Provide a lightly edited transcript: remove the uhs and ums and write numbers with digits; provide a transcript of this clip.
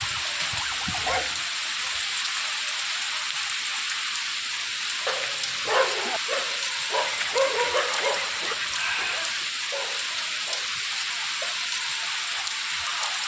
(no speech)